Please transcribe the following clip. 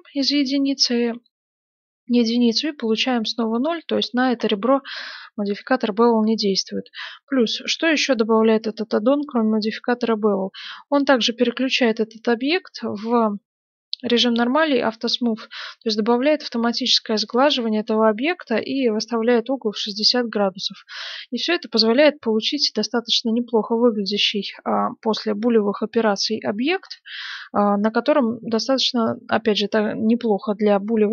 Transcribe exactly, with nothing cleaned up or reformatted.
из единицы единицу и получаем снова ноль, то есть на это ребро модификатор Bevel не действует. Плюс, что еще добавляет этот аддон, кроме модификатора Bevel? Он также переключает этот объект в режим нормали автосмув, то есть добавляет автоматическое сглаживание этого объекта и выставляет угол в шестьдесят градусов. И все это позволяет получить достаточно неплохо выглядящий а, после булевых операций объект, а, на котором достаточно, опять же, это неплохо для булевых